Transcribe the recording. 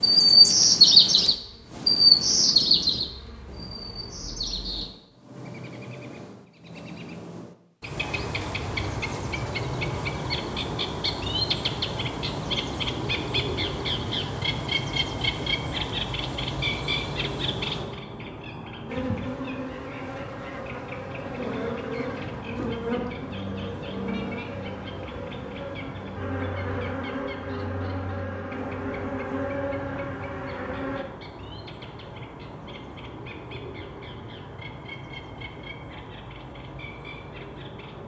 (no speech)